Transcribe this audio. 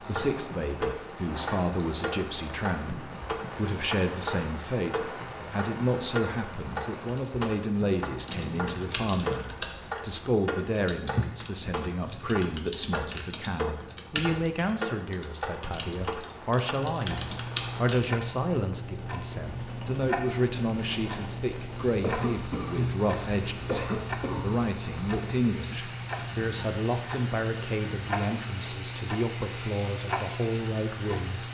The sixth baby, whose father was a gypsy tramp, would have shared the same fate had it not so happened that one of the maiden ladies came into the farmyard to scold the dairymaids for sending up cream that smelt of the cow. Will you make answer, dearest Hypatia, or shall I? Or does your silence give consent? The note was written on a sheet of thick grey paper with rough edges. The writing looked English. Pierce had locked and barricaded the entrances to the upper floors of the whole right wing.